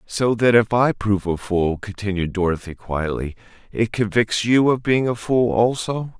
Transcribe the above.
So that if I prove a fool, continued Dorothy quietly, it convicts you of being a fool also?